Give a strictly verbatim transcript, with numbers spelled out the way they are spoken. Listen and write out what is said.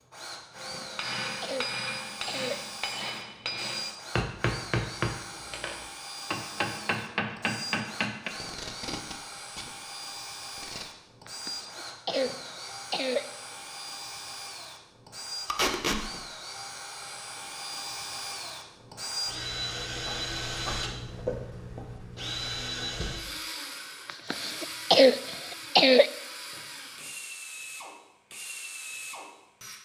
Ew.